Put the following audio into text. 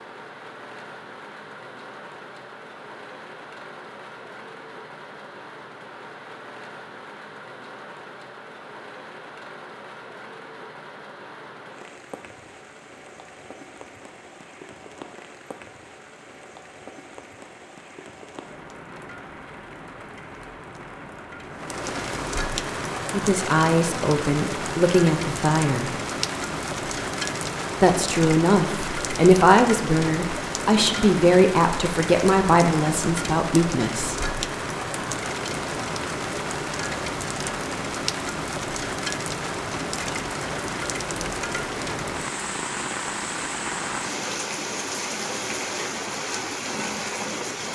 With his eyes open, looking at the fire. That's true enough, and if I was Bernard, I should be very apt to forget my Bible lessons about meekness.